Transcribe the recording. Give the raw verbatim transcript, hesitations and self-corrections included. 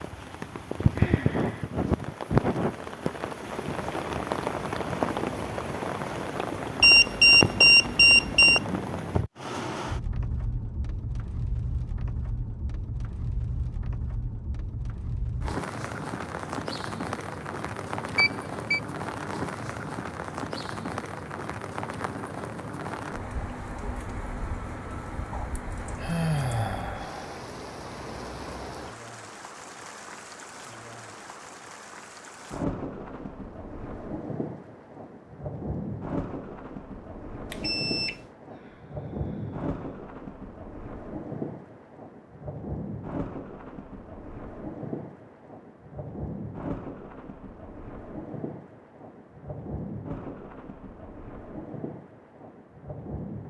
(no speech)